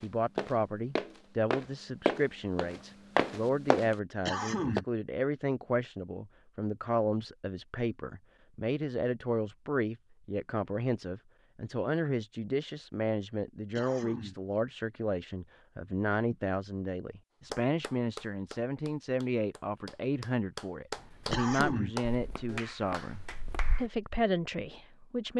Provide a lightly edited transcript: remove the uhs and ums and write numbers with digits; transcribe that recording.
He bought the property, doubled the subscription rates, lowered the advertising, excluded everything questionable from the columns of his paper, made his editorials brief yet comprehensive, until under his judicious management the journal reached a large circulation of 90,000 daily. The Spanish minister in 1778 offered 800 for it, that he might present it to his sovereign. Scientific pedantry, which